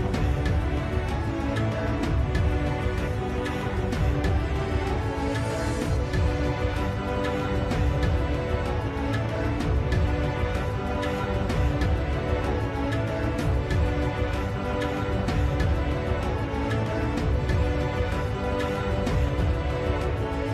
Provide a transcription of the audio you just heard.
(no speech)